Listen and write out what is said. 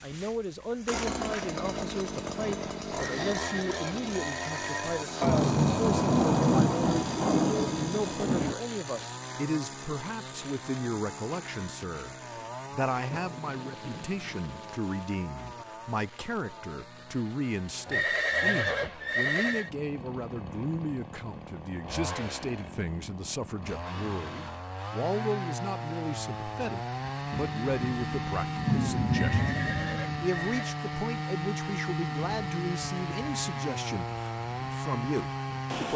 I know it is undignified in officers to fight, but unless you immediately capture Private Kyle and force him to obey my orders, there will be no plunder for any of us. It is perhaps within your recollection, sir, that I have my reputation to redeem, my character to reinstate. Anyhow, when Lena gave a rather gloomy account of the existing state of things in the suffragette world, Waldo was not merely sympathetic, but ready with a practical suggestion. We have reached the point at which we shall be glad to receive any suggestion from you.